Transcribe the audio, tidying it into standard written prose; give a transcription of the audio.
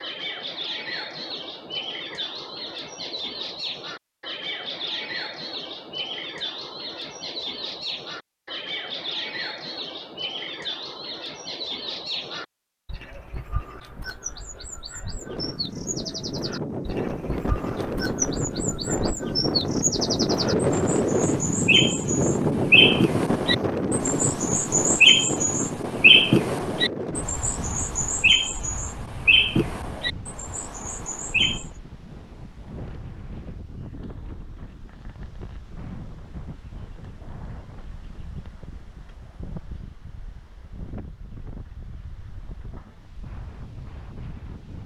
(no speech)